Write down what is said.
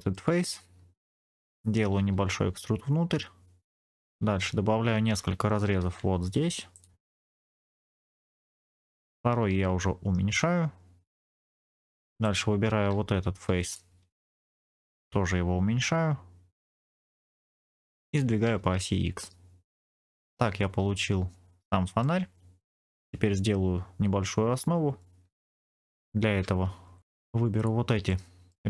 этот фейс. Делаю небольшой экструд внутрь. Дальше добавляю несколько разрезов вот здесь. Второй я уже уменьшаю. Дальше выбираю вот этот фейс. Тоже его уменьшаю. И сдвигаю по оси X. Так я получил сам фонарь. Теперь сделаю небольшую основу. Для этого выберу вот эти